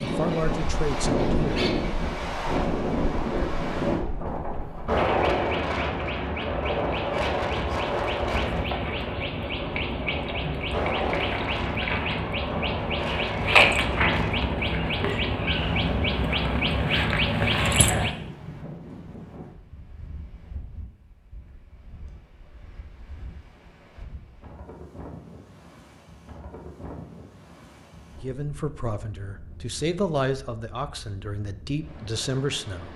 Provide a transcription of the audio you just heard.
far larger traits in the deer. Given for provender to save the lives of the oxen during the deep December snow.